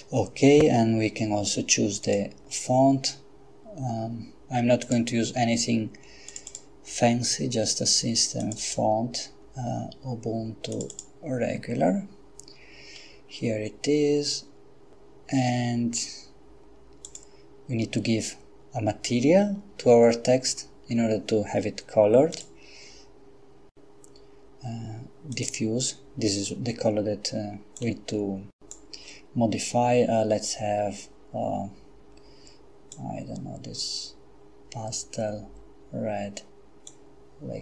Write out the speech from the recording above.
Okay, and we can also choose the font. I'm not going to use anything fancy, just a system font, Ubuntu regular. Here it is, and we need to give a material to our text in order to have it colored. Diffuse, this is the color that we need to modify. Let's have I don't know, this pastel red, like